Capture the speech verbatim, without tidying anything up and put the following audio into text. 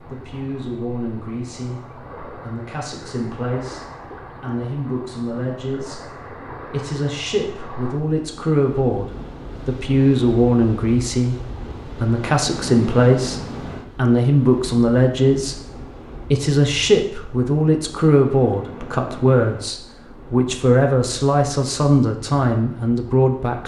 The pews are worn and greasy, and the cassocks in place, and the hymn books on the ledges. It is a ship with all its crew aboard. The pews are worn and greasy, and the cassocks in place, and the hymn books on the ledges. It is a ship with all its crew aboard, cut words, which forever slice asunder time and the broad back